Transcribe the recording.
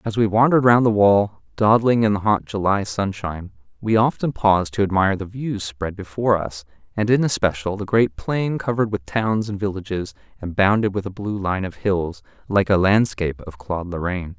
As we wandered round the wall, dawdling in the hot July sunshine, we often paused to admire the views spread before us, and in especial the great plain covered with towns and villages and bounded with a blue line of hills, like a landscape of Claude Lorraine.